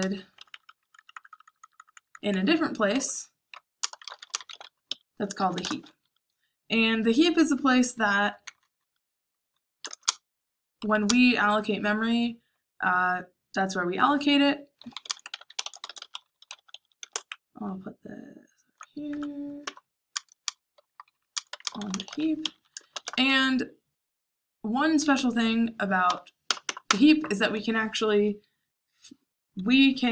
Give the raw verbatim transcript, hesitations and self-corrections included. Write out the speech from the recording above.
in a different place that's called the heap. And the heap is a place that when we allocate memory, uh, that's where we allocate it. I'll put this here on the heap. And one special thing about the heap is that we can actually, we can